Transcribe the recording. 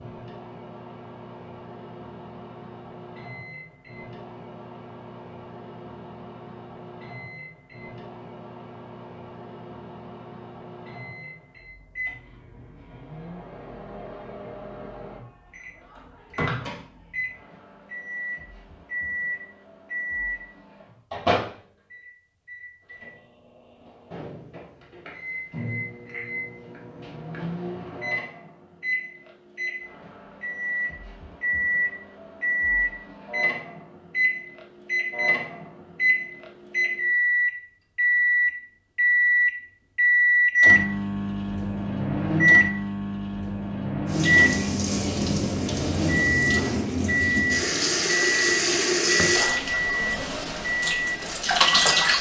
(no speech)